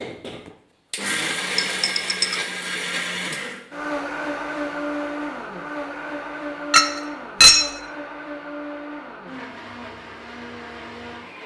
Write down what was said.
(no speech)